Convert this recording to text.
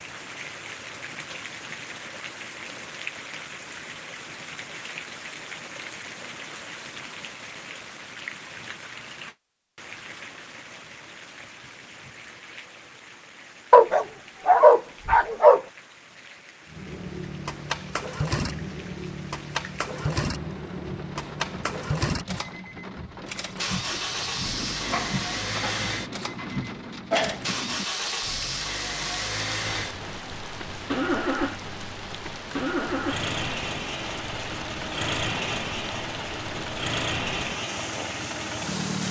(no speech)